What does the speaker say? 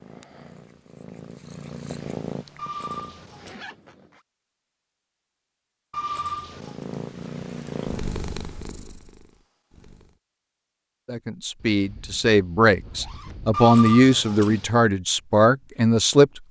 Second speed to save brakes upon the use of the retarded spark and the slipped